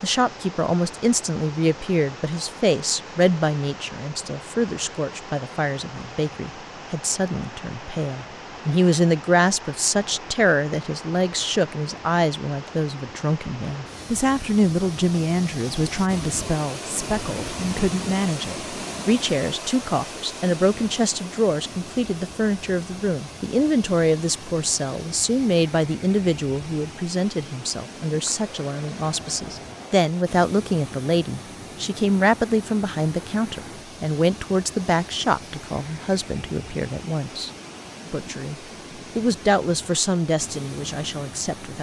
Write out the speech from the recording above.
The shopkeeper almost instantly reappeared, but his face, red by nature and still further scorched by the fires of his bakery, had suddenly turned pale, and he was in the grasp of such terror that his legs shook and his eyes were like those of a drunken man. This afternoon, little Jimmy Andrews was trying to spell speckled and couldn't manage it. 3 chairs, 2 coffers, and a broken chest of drawers completed the furniture of the room. The inventory of this poor cell was soon made by the individual who had presented himself under such alarming auspices. Then, without looking at the lady, she came rapidly from behind the counter, and went towards the back shop to call her husband, who appeared at once. Butchery. It was doubtless for some destiny which I shall accept without